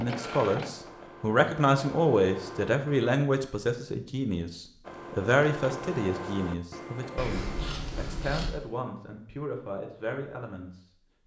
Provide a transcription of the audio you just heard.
and its scholars, who, recognizing always that every language possesses a genius, a very fastidious genius, of its own, expand at once and purify its very elements,